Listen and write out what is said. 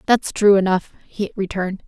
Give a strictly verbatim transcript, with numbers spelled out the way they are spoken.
"That's true enough," he returned.